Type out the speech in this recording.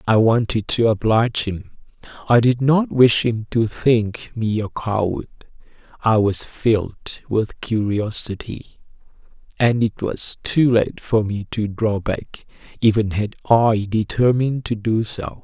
I wanted to oblige him. I did not wish him to think me a coward. I was filled with curiosity, and it was too late for me to draw back, even had I determined to do so.